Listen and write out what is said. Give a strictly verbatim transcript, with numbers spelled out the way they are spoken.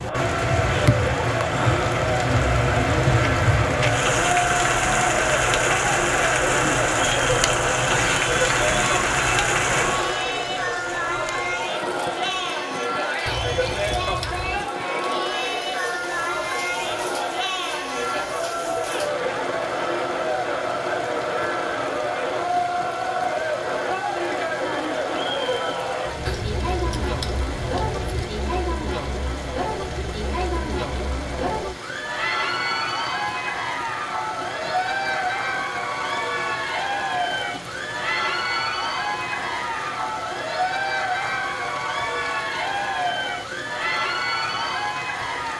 (no speech)